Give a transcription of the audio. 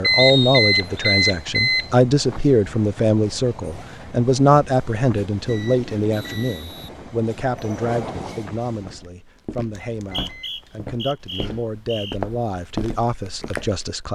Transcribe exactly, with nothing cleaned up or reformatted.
all knowledge of the transaction, I disappeared from the family circle and was not apprehended until late in the afternoon, when the captain dragged me ignominiously from the haymow and conducted me more dead than alive to the office of Justice Cloud.